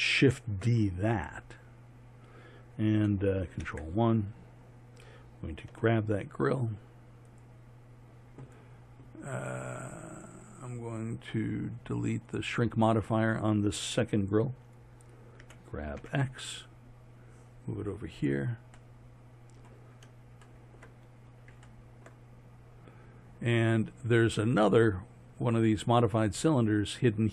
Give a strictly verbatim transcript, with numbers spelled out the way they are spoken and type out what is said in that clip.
Shift D that, and uh, Control one. I'm going to grab that grill. Uh, I'm going to delete the shrink modifier on this second grill. Grab X, move it over here, and there's another one of these modified cylinders hidden